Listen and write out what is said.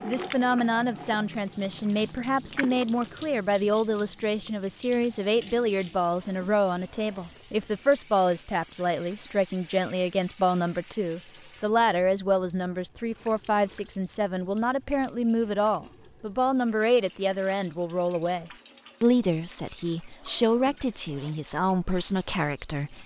This phenomenon of sound transmission may perhaps be made more clear by the old illustration of a series of 8 billiard balls in a row on a table. If the first ball is tapped lightly, striking gently against ball number 2, the latter, as well as numbers 3, 4, 5, 6, and 7, will not apparently move at all, but ball number 8 at the other end will roll away. "Leader," said he, "show rectitude in his own personal character,